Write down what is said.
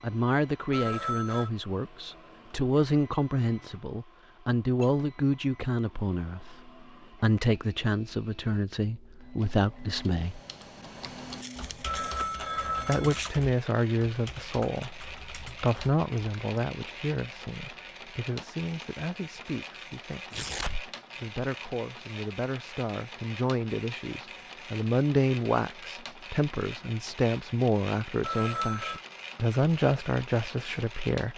admire the Creator and all His works, to us incomprehensible, and do all the good you can upon earth, and take the chance of eternity without dismay. That which Timaeus argues of the soul doth not resemble that which here is seen, because it seems that as he speaks he thinks. His better course and with a better star conjoined it issues, and the mundane wax tempers and stamps more after its own fashion. As unjust our justice should appear,